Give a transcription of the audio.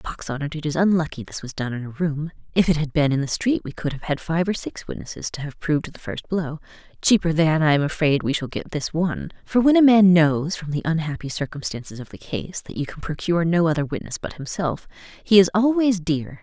Pox on it is unlucky this was done in a room. If it had been in the street, we could have had 5 or 6 witnesses to have proved the first blow. Cheaper than I am afraid we shall get this one. For when a man knows, from the unhappy circumstances of the case, that you can procure no other witness but himself, he is always dear.